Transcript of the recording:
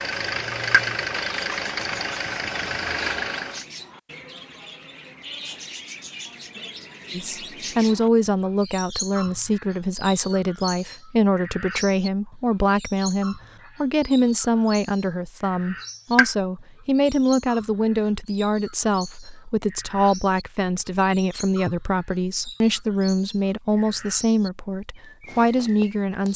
and was always on the lookout to learn the secret of his isolated life in order to betray him, or blackmail him, or get him in some way under her thumb. Also, he made him look out of the window into the yard itself, with its tall black fence dividing it from the other properties. Finished the rooms, made almost the same report, quite as meager and